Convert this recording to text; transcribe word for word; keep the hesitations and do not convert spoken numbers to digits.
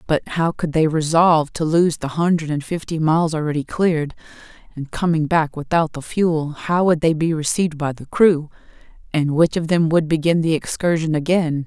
But how could they resolve to lose the one hundred fifty miles already cleared, and coming back without the fuel, how would they be received by the crew, and which of them would begin the excursion again?